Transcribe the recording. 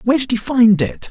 Where did you find it?